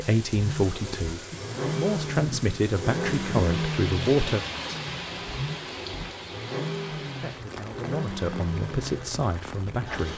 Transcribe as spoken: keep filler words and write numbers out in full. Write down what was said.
eighteen forty-two. Morse transmitted a battery current through the water galvanometer on the opposite side from the battery.